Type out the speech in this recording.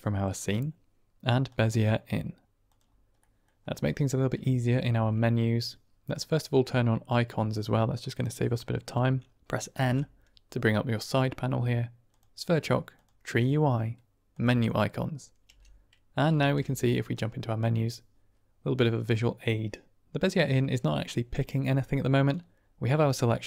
from our scene and Bezier in. Now, to make things a little bit easier in our menus, let's first of all turn on icons as well. That's just going to save us a bit of time. Press N to bring up your side panel here. Sverchok, Tree UI, menu icons. And now we can see if we jump into our menus, a little bit of a visual aid. The Bezier in is not actually picking anything at the moment. We have our selection